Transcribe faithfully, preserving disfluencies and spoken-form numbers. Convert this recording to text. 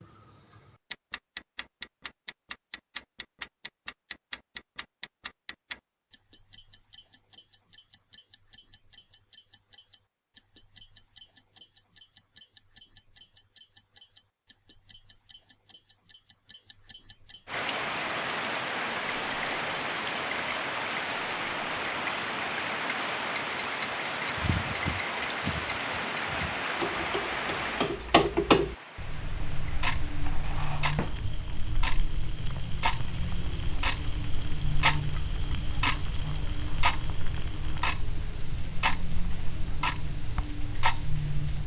(no speech)